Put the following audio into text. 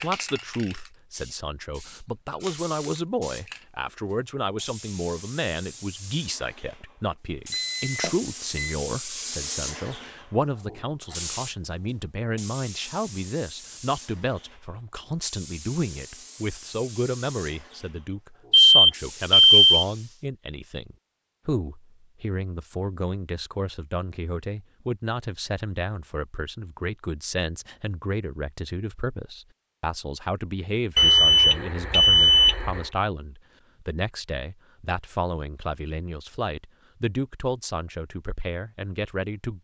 "That's the truth," said Sancho; "but that was when I was a boy. Afterwards, when I was something more of a man, it was geese I kept, not pigs." "In truth, señor," said Sancho, "one of the counsels and cautions I mean to bear in mind shall be this, not to belch, for I'm constantly doing it." "With so good a memory," said the duke, "Sancho cannot go wrong in anything." Who, hearing the foregoing discourse of Don Quixote, would not have set him down for a person of great good sense and greater rectitude of purpose? Vassals how to behave to Sancho in his government of the Promised Island. The next day, that following Clavileño's flight, the duke told Sancho to prepare and get ready to